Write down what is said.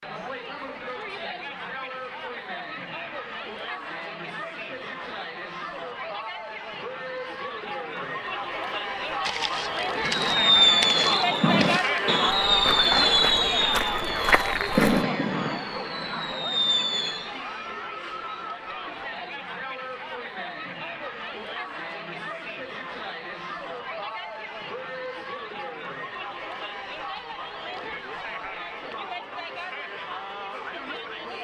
(no speech)